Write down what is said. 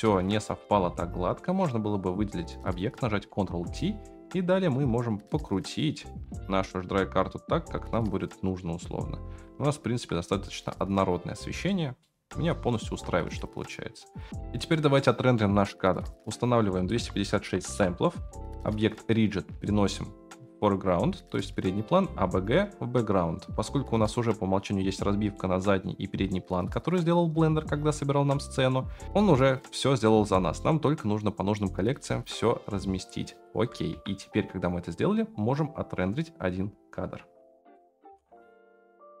все не совпало так гладко, можно было бы выделить объект, нажать Ctrl-T, и далее мы можем покрутить нашу HDRI-карту так, как нам будет нужно условно. У нас, в принципе, достаточно однородное освещение. Меня полностью устраивает, что получается. И теперь давайте отрендерим наш кадр. Устанавливаем 256 сэмплов. Объект Rigid переносим в foreground, то есть передний план, а BG в background. Поскольку у нас уже по умолчанию есть разбивка на задний и передний план, который сделал Blender, когда собирал нам сцену, он уже все сделал за нас. Нам только нужно по нужным коллекциям все разместить. Окей. И теперь, когда мы это сделали, можем отрендерить один кадр.